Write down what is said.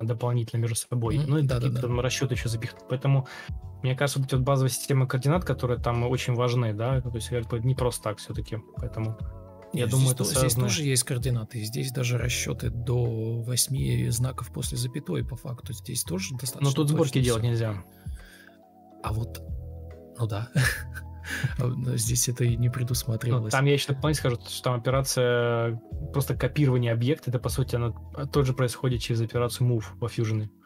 дополнительно между собой. Ну и там расчеты еще запихнуть. Поэтому, мне кажется, вот эти вот базовые системы координат, которые там очень важны, да, то есть не просто так все-таки. Поэтому я думаю, это связано... Здесь тоже есть координаты. Здесь даже расчеты до 8 знаков после запятой по факту. Здесь тоже достаточно. Но тут сборки делать нельзя. А вот, ну да. Здесь это и не предусматривалось. Там я еще дополнительно скажу, что там операция просто копирование объекта, это по сути она тоже происходит через операцию move во Fusion.